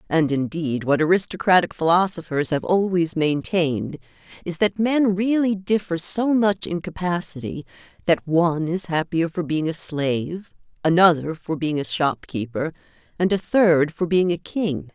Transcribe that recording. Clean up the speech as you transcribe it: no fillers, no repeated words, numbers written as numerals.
And indeed, what aristocratic philosophers have always maintained is that men really differ so much in capacity that one is happier for being a slave, another for being a shopkeeper, and a third for being a king.